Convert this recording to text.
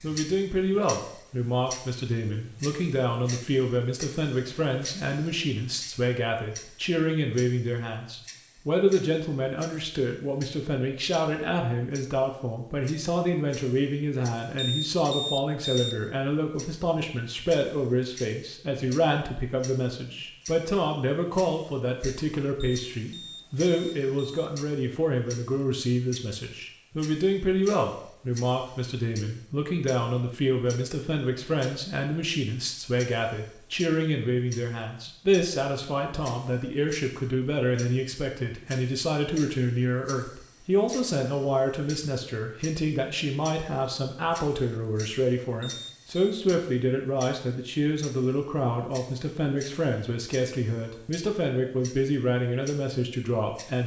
"You'll be doing pretty well," remarked Mr. Damon, looking down on the field where Mr. Fenwick's friends and the machinists were gathered, cheering and waving their hats. Whether the gentleman understood what Mr. Fenwick shouted at him is doubtful, but he saw the inventor waving his hand, and he saw the falling cylinder, and a look of astonishment spread over his face, as he ran to pick up the message. But Tom never called for that particular pastry, though it was gotten ready for him when the girl received his message. "You'll be doing pretty well," remarked Mr. Damon, looking down on the field where Mr. Fenwick's friends and the machinists were gathered, cheering and waving their hats. This satisfied Tom that the airship could do better than he expected, and he decided to return nearer Earth. He also sent a wire to Miss Nestor, hinting that she might have some apple turnovers ready for him. So swiftly did it rise that the cheers of the little crowd of Mr. Fenwick's friends were scarcely heard. Mr. Fenwick was busy writing another message to drop, and